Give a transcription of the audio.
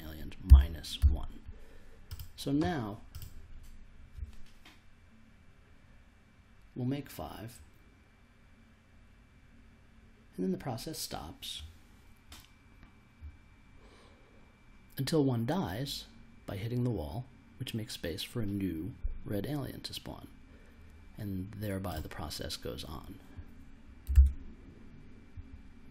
aliens minus 1. So now we'll make 5, and then the process stops until one dies by hitting the wall, which makes space for a new red alien to spawn, and thereby the process goes on.